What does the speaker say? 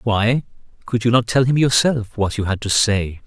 Why, could you not tell him yourself what you had to say?